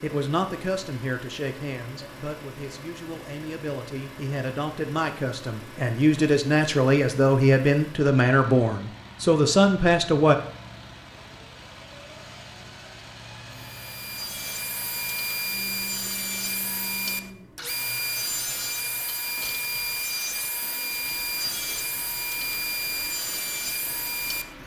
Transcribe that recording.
It was not the custom here to shake hands, but with his usual amiability, he had adopted my custom and used it as naturally as though he had been to the manor born. So the sun passed away.